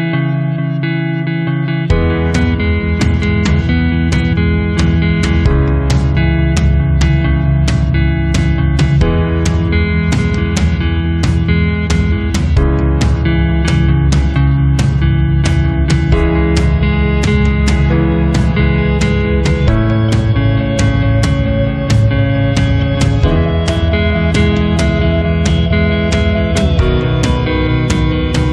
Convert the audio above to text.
(no speech)